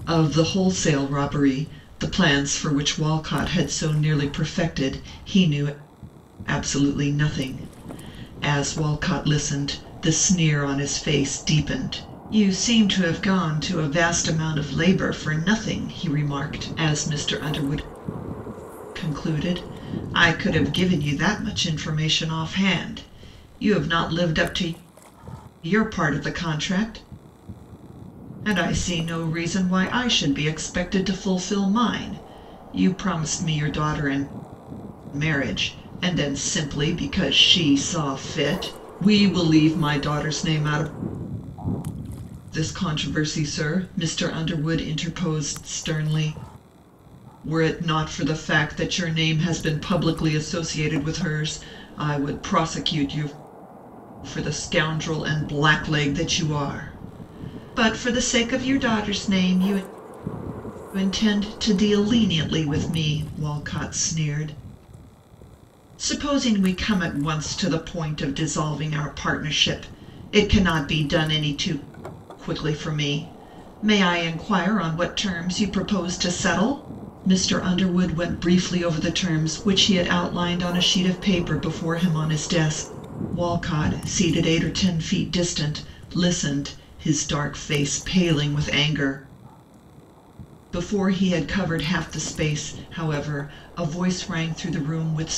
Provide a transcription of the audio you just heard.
Of the wholesale robbery, the plans for which Walcott had so nearly perfected, he knew absolutely nothing. As Walcott listened, the sneer on his face deepened. "You seem to have gone to a vast amount of labor for nothing," he remarked, as Mr. Underwood concluded. "I could have given you that much information offhand. You have not lived up to your part of the contract, and I see no reason why I should be expected to fulfill mine. You promised me your daughter in marriage, and then simply because she saw fit—" "We will leave my daughter's name out of this controversy, sir," Mr. Underwood interposed sternly. "Were it not for the fact that your name has been publicly associated with hers, I would prosecute you for the scoundrel and blackleg that you are." "But for the sake of your daughter's name, you intend to deal leniently with me," Walcott sneered. "Supposing we come at once to the point of dissolving our partnership. It cannot be done any too quickly for me. May I inquire on what terms you propose to settle?" Mr. Underwood went briefly over the terms which he had outlined on a sheet of paper before him on his desk. Walcott, seated 8 or 10 feet distant, listened, his dark face paling with anger. Before he had covered half the space, however, a voice rang through the room with